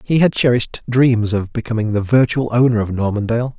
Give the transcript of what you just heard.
He had cherished dreams of becoming the virtual owner of Normandale,